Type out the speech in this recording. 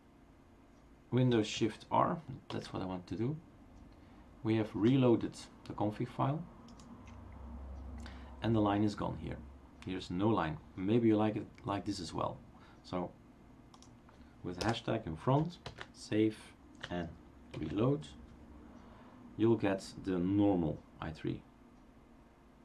Windows Shift R, that's what I want to do. We have reloaded the config file and the line is gone here. Here's no line. Maybe you like it like this as well. So with hashtag in front, save and reload, you'll get the normal i3.